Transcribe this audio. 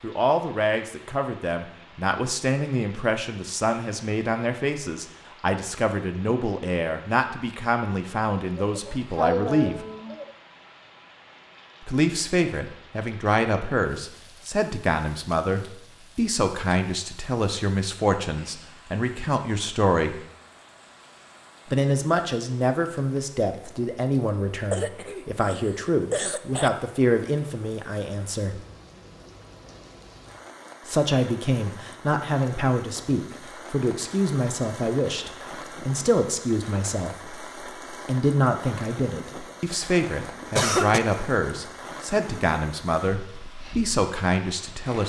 through all the rags that covered them, notwithstanding the impression the sun has made on their faces, I discovered a noble air not to be commonly found in those people I relieve. Caliph's favorite, having dried up hers, said to Ghanim's mother, "Be so kind as to tell us your misfortunes, and recount your story." But inasmuch as never from this depth did anyone return, if I hear truth, without the fear of infamy, I answer. Such I became, not having power to speak, for to excuse myself I wished, and still excused myself, and did not think I did it. Caliph's favorite, having dried up hers, said to Ghanim's mother, "Be so kind as to tell us